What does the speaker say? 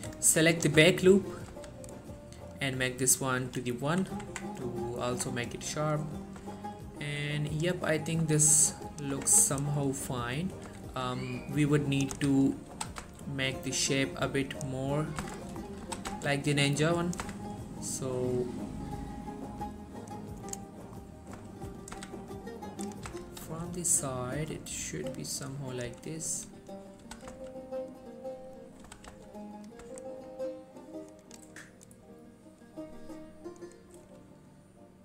Select the back loop and make this one to the 1 to also make it sharp. And yep, I think this looks somehow fine. We would need to make the shape a bit more like the Ninja one. So from the side it should be somehow like this.